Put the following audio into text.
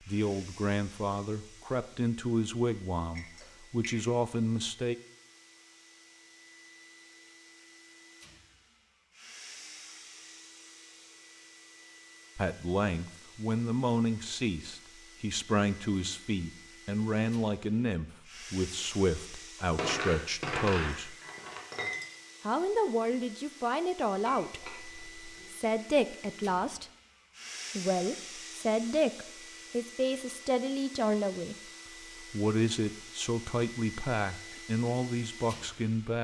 The old grandfather crept into his wigwam, which is often mistaken. At length, when the moaning ceased, he sprang to his feet and ran like a nymph with swift, outstretched toes. "How in the world did you find it all out?" said Dick at last. "Well," said Dick, his face steadily turned away. "What is it so tightly packed in all these buckskin bags?"